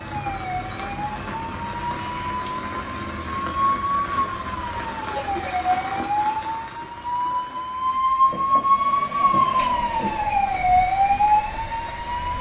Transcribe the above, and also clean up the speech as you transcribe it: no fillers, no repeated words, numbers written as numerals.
(no speech)